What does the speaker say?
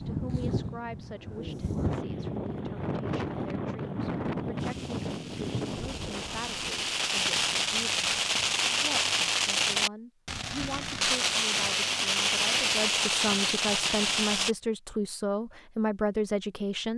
to whom we ascribe such wish tendencies from the interpretation of their dreams, rejecting complications most emphatically against evil. What, simple one? You want to prove to me by this dream that I begrudged the sums which I spent for my sister's trousseau and my brother's education?